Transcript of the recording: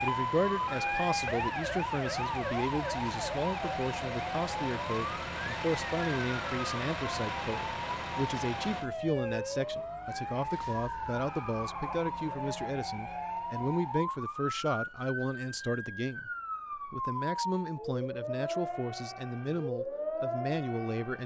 It is regarded as possible that Eastern furnaces will be able to use a smaller proportion of the costlier coke and correspondingly increase in anthracite coal, which is a cheaper fuel in that section. I took off the cloth, got out the balls, picked out a cue for Mr. Edison, and when we banked for the first shot, I won and started the game. With the maximum employment of natural forces and the minimal of manual labor and